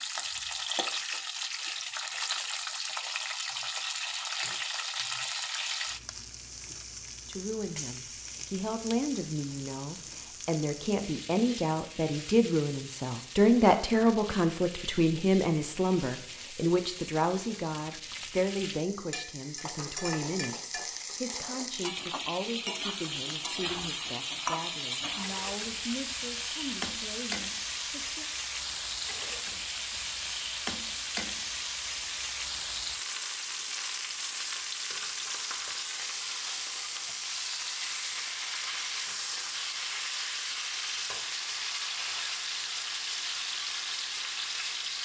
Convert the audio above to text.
To ruin him. He held land of me, you know, and there can't be any doubt that he did ruin himself. During that terrible conflict between him and his slumber, in which the drowsy god fairly vanquished him for some 20 minutes, his conscience was always accusing him of treating his guest badly. Now his mistress can be frozen.